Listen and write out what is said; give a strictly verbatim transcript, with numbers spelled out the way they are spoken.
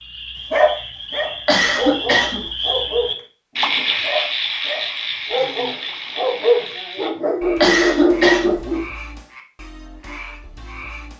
Sorry.